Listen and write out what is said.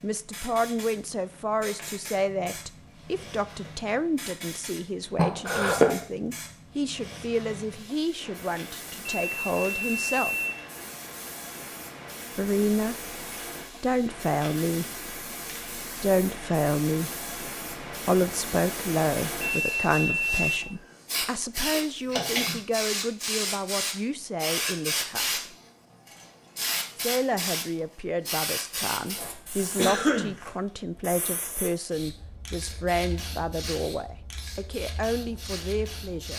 Mr. Pardon went so far as to say that if Dr. Tarrant didn't see his way to do something, he should feel as if he should want to take hold himself. Verena, don't fail me. Don't fail me. Olive spoke low, with a kind of passion. I suppose you'll think we go a good deal by what you say in this house. Sailor had reappeared by this time. His lofty, contemplative person was framed by the doorway. I care only for their pleasure,